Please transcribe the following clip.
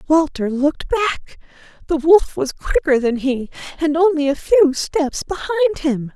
Walter looked back. The wolf was quicker than he, and only a few steps behind him.